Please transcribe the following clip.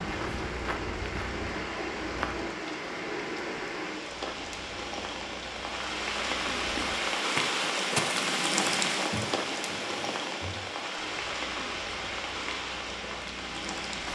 (no speech)